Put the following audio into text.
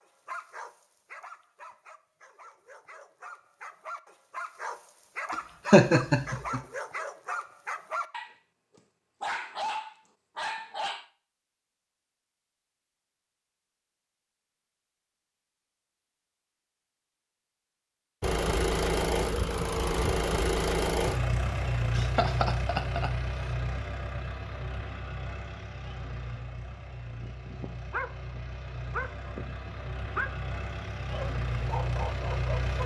(no speech)